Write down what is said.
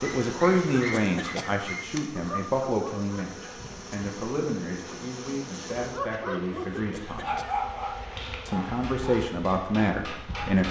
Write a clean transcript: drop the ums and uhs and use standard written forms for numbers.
It was accordingly arranged that I should shoot him a buffalo killing match, and the preliminaries were easily and satisfactorily agreed upon. Some conversation about the matter, in a